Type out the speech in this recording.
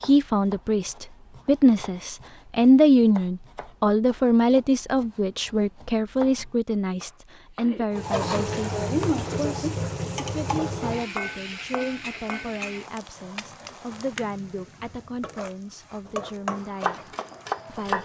He found the priest, witnesses, and the union, all the formalities of which were carefully scrutinized and verified by Satan, was secretly celebrated during a temporary absence of the Grand Duke at a conference of the German Diet. 5